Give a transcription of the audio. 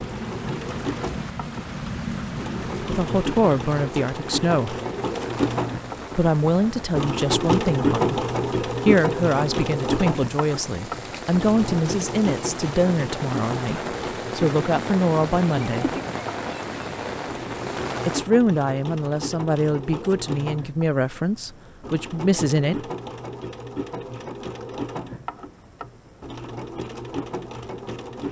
The Hotor burn of the Arctic snow. But I'm willing to tell you just one thing, Polly. Here her eyes began to twinkle joyously. I'm going to Mrs. Innett's to dinner tomorrow night, so look out for Nora by Monday. It's ruined I am unless somebody'll be good to me and give me a reference, which Mrs. Innett.